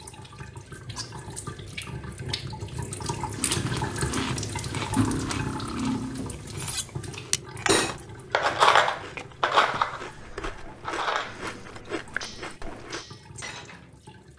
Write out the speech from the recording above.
(no speech)